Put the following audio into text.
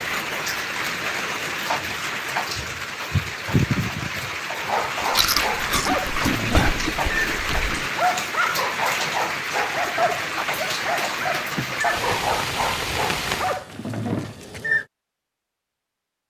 (no speech)